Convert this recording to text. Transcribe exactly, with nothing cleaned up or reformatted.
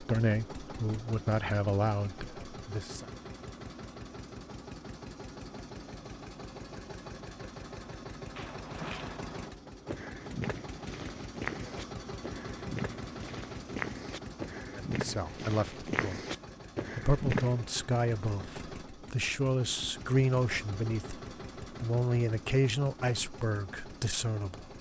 Darnay, who would not have allowed this. So, I left the drawer. The purple-domed sky above, the shoreless green ocean beneath, and only an occasional iceberg discernible.